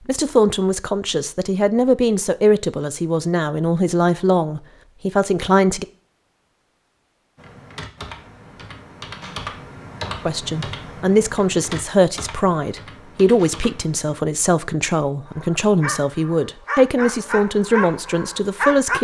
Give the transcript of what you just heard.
Mr. Thornton was conscious that he had never been so irritable as he was now in all his life long. He felt inclined to get question, and this consciousness hurt his pride. He had always piqued himself on his self-control, and control himself he would. Taken Mrs. Thornton's remonstrance to the fullest